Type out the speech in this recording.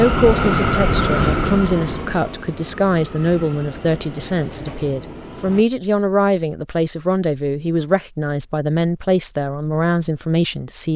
No coarseness of texture, no clumsiness of cut could disguise the nobleman of 30 descents, it appeared, for immediately on arriving at the place of rendezvous he was recognized by the men placed there on Morin's information to seize